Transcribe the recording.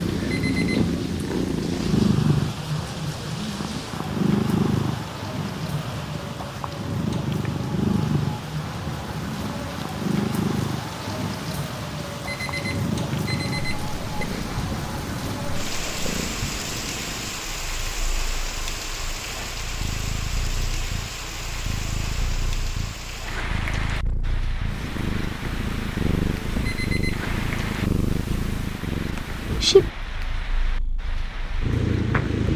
Ship.